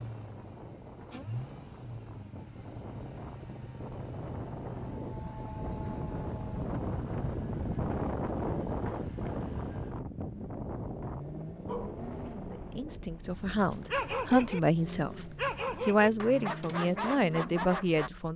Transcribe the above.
The instinct of a hound, hunting by himself. He was waiting for me at 9 at the barrière du Fond